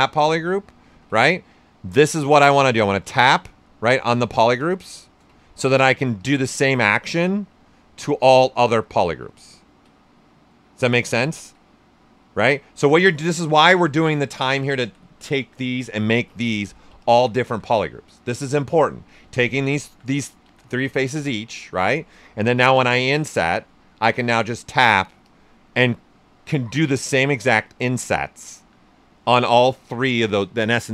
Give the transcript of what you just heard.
polygroup, right? This is what I want to do. I want to tap, right, on the polygroups so that I can do the same action to all other polygroups. Does that make sense? Right? So this is why we're doing the time here to take these and make these all different polygroups. This is important. Taking these 3 faces each, right? And then now when I inset, I can now just tap and can do the same exact insets on all 3 of those, in essence,